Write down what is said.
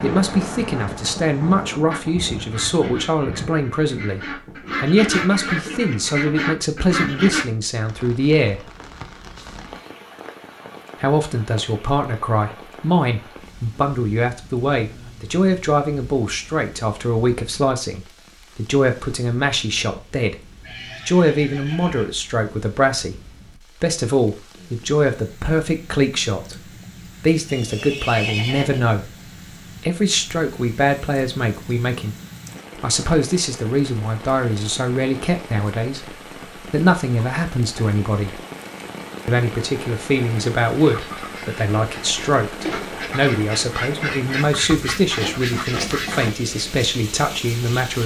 It must be thick enough to stand much rough usage of a sort which I will explain presently, and yet it must be thin so that it makes a pleasant whistling sound through the air. How often does your partner cry, "Mine," and bundle you out of the way? The joy of driving a ball straight after a week of slicing, the joy of putting a mashie shot dead, the joy of even a moderate stroke with a brassy, best of all, the joy of the perfect cleek shot. These things the good player will never know. Every stroke we bad players make, we make him. I suppose this is the reason why diaries are so rarely kept nowadays, that nothing ever happens to anybody with any particular feelings about wood, but they like it stroked. Nobody, I suppose, not even the most superstitious, really thinks that fate is especially touchy in the matter of